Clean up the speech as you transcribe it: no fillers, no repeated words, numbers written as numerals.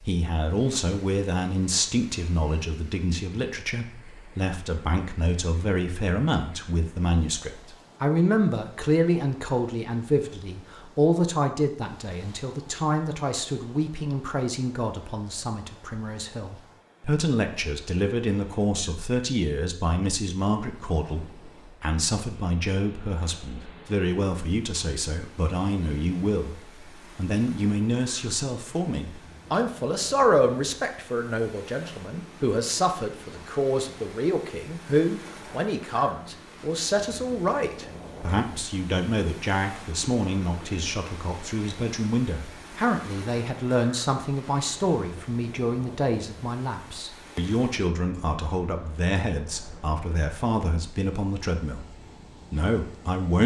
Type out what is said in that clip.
He had also, with an instinctive knowledge of the dignity of literature, left a banknote of very fair amount with the manuscript. I remember clearly and coldly and vividly all that I did that day until the time that I stood weeping and praising God upon the summit of Primrose Hill. Houghton lectures delivered in the course of 30 years by Mrs. Margaret Caudle and suffered by Job, her husband. Very well for you to say so, but I know you will. And then you may nurse yourself for me. I'm full of sorrow and respect for a noble gentleman who has suffered for the cause of the real king, who, when he comes, will set us all right. Perhaps you don't know that Jack this morning knocked his shuttlecock through his bedroom window. Apparently they had learned something of my story from me during the days of my lapse. Your children are to hold up their heads after their father has been upon the treadmill. No, I won't